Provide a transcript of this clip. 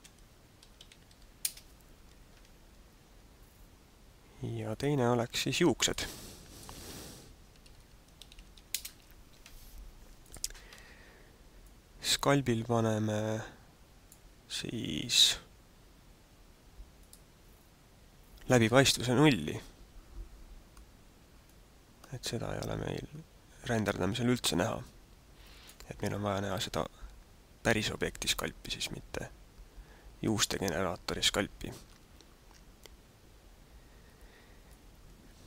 Ja teine oleks siis juuksed. Skalbil paneme siis läbipaistvuse 0. Et seda ei ole meil renderdamisel üldse näha. Et meil on vaja näha seda päris objekti skalpi, siis mitte juuste generaatori skalpi.